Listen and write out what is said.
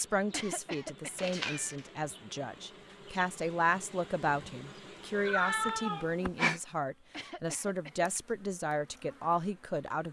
sprung to his feet at the same instant as the judge, cast a last look about him, curiosity burning in his heart, and a sort of desperate desire to get all he could out of